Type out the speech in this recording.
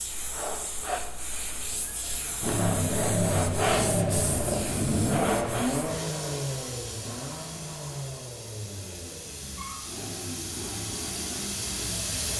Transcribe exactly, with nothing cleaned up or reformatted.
(no speech)